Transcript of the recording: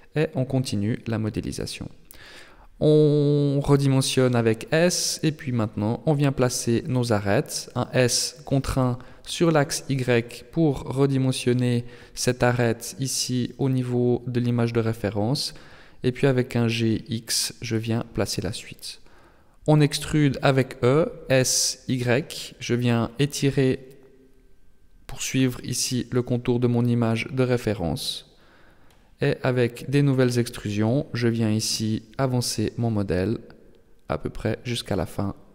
Et on continue la modélisation. On redimensionne avec S et puis maintenant on vient placer nos arêtes. Un S contraint sur l'axe Y pour redimensionner cette arête ici au niveau de l'image de référence. Et puis avec un GX, je viens placer la suite. On extrude avec E, S, Y. Je viens étirer pour suivre ici le contour de mon image de référence. Et avec des nouvelles extrusions, je viens ici avancer mon modèle à peu près jusqu'à la fin